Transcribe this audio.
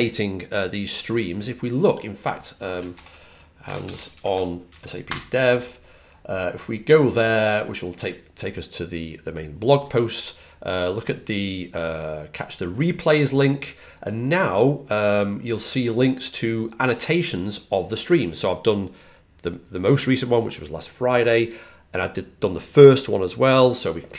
these streams. If we look, in fact, hands on SAP Dev, if we go there, which will take us to the main blog post, look at the catch the replays link, and now you'll see links to annotations of the stream. So I've done the most recent one, which was last Friday, and I've done the first one as well. So we can